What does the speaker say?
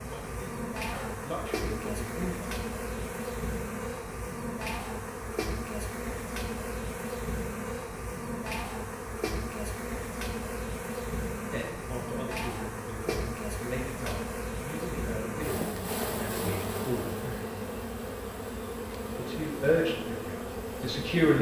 Urgently, the security